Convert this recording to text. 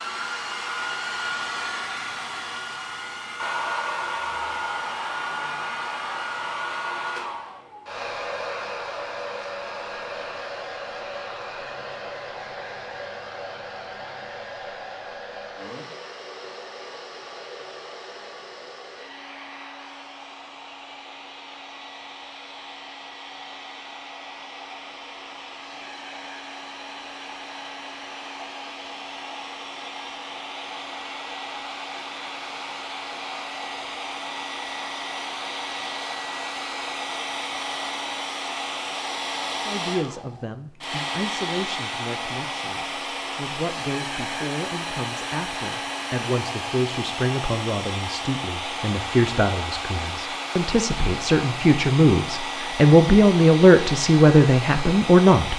Ideas of them in isolation from their connection with what goes before and comes after. At once the cloister sprang upon Robin astutely, and a fierce battle was commenced. Anticipate certain future moves, and will be on the alert to see whether they happen or not.